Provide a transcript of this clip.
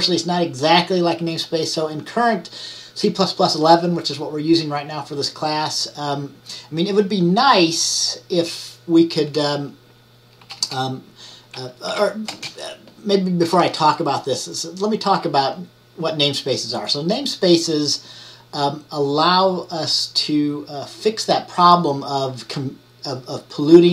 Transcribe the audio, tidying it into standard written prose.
It's not exactly like namespace, so in current C++ 11, which is what we're using right now for this class, I mean, it would be nice if we could, maybe before I talk about this, let me talk about what namespaces are. So namespaces allow us to fix that problem of polluting